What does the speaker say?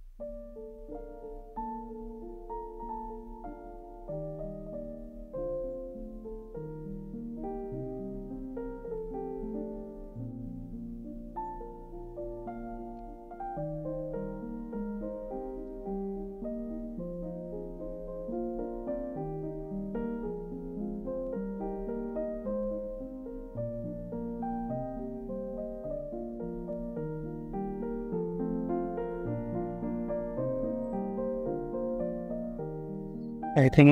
I think